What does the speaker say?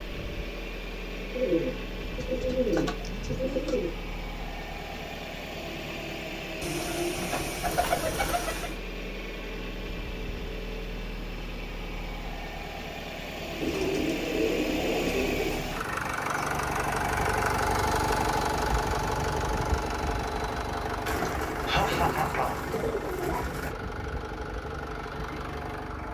(no speech)